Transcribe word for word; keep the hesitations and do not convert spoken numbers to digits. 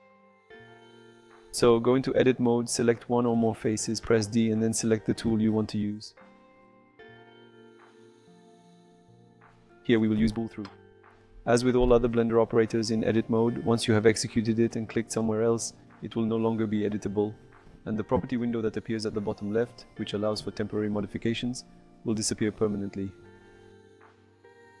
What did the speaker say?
So go into edit mode, select one or more faces, press D, and then select the tool you want to use. Here we will use pull through. As with all other Blender operators in edit mode, once you have executed it and clicked somewhere else, it will no longer be editable, and the property window that appears at the bottom left, which allows for temporary modifications, will disappear permanently.